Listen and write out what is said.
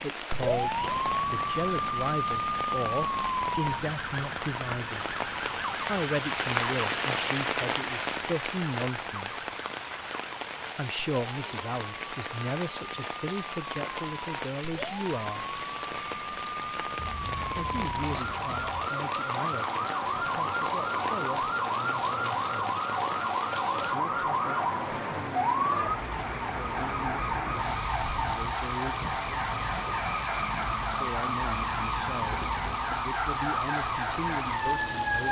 It's called The Jealous Rival or Indefinite Divider. I read it to Marilla and she said it was stuffy nonsense. I'm sure Mrs. Allen was never such a silly, forgetful little girl as you are. I do really try to make it melody, but I forget so often when I'm playing piano. Beatrice laughed. No, there isn't. There are none in the shelves, which will be almost continually bursting over